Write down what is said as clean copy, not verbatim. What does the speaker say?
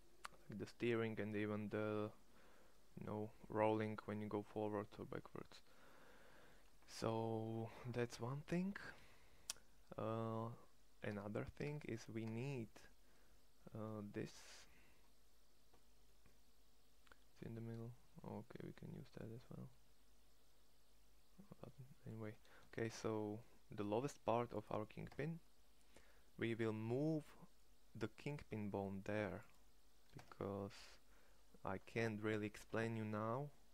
like the steering and even the rolling when you go forward or backwards. So that's one thing. Another thing is we need this. It's in the middle. Okay, we can use that as well. Anyway, okay, so the lowest part of our kingpin, we will move the kingpin bone there, because I can't really explain you now